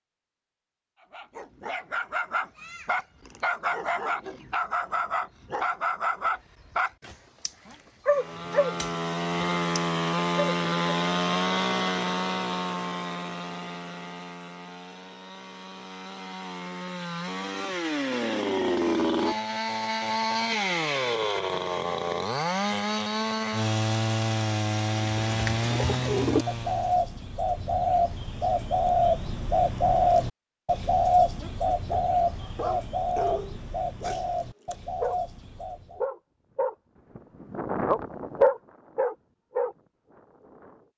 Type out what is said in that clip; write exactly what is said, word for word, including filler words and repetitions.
(no speech)